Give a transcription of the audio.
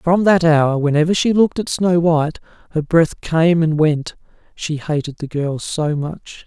From that hour, whenever she looked at Snow White, her breath came and went. She hated the girl so much.